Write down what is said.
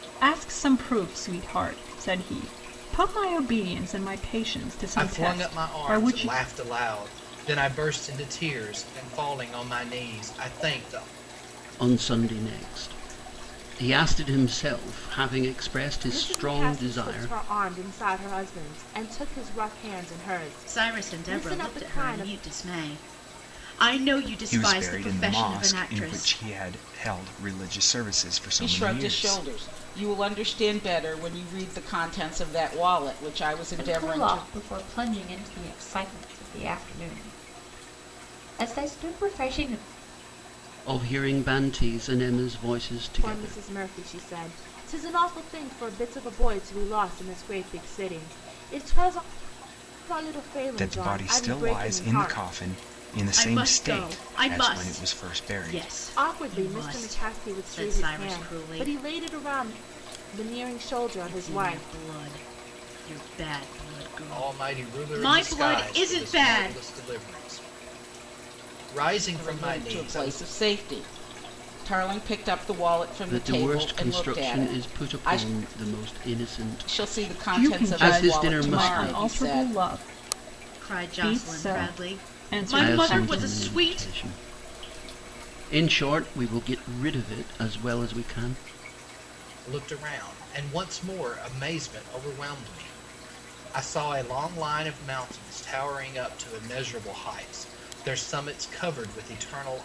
"Ask some proof, sweetheart," said he. "Put my obedience and my patience to some test." I flung up my arms and laughed aloud. Then I burst into tears, and falling on my knees, I thanked them. On Sunday next, he asked it himself, having expressed his strong desire. Her arms inside her husband's and took his rough hands in hers. Cyrus and Deborah looked at her in mute dismay. "I know you despise the profession of an actress." In which he had held religious services for so many years. He shrugged his shoulders. "You will understand better when you read the contents of that wallet, which I was endeavoring to cool off before plunging into the excitements of the afternoon. As they stood refreshing of hearing Banty's and Emma's voices together. "Poor Mrs. Murphy," she said. "'Tis an awful thing for a bit of a boy to be lost in this great big city. It tells our little Phelan, that the body still lies in the coffin in the same state as when it was first buried." "Yes, awkwardly, Mr. McCaskey would squeeze his hand, but he laid it around the nearing shoulder of his wife. Blood. Your bad blood, girl. Almighty ruler in the skies, my blood isn't bad." Rising from my knees, to a place of safety. Tarling picked up the wallet from the table and looked at it. The worst construction is put upon the most innocent. "Shall see the contents of that wallet tomorrow," he said. "Love," cried Jocelyn proudly. "My mother was a sweet..." In short, we will get rid of it as well as we can. I looked around, and once more amazement overwhelmed me. I saw a long line of mountains towering up to immeasurable heights, their summits covered with eternal